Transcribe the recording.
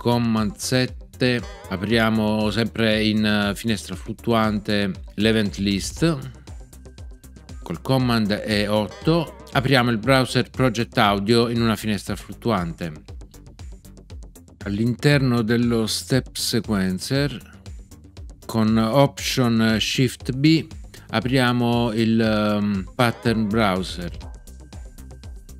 Command 7, apriamo sempre in finestra fluttuante l'event list, col Command E8 apriamo il browser Project Audio in una finestra fluttuante. All'interno dello Step Sequencer con Option Shift B apriamo il Pattern Browser.